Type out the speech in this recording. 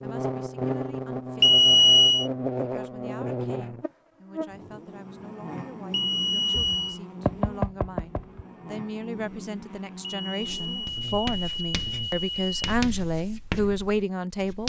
I must be singularly unfitted for marriage, because when the hour came in which I felt that I was no longer your wife, your children seemed no longer mine. They merely represented the next generation born of me. Because Angele, who was waiting on table,